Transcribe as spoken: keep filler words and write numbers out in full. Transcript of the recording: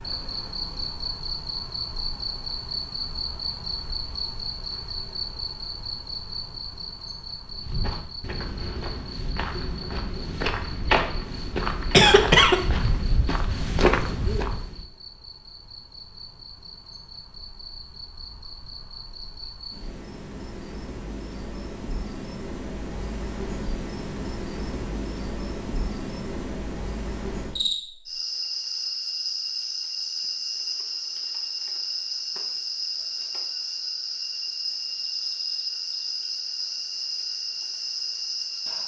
(no speech)